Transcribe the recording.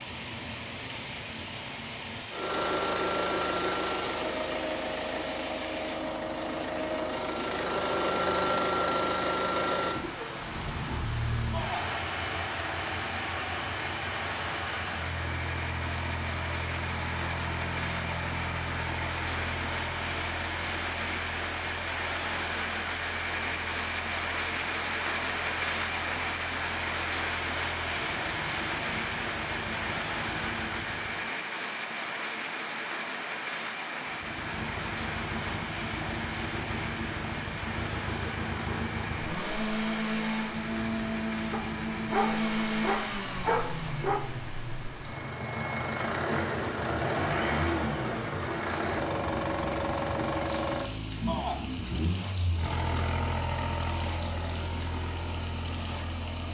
(no speech)